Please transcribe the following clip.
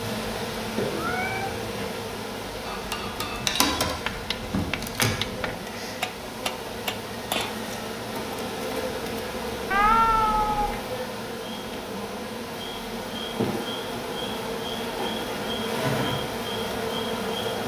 (no speech)